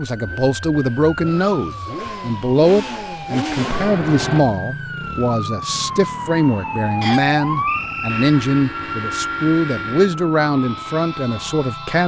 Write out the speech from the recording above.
It's like a bolster with a broken nose, and below it, and comparatively small, was a stiff framework bearing a man and an engine with a screw that whizzed around in front and a sort of canvas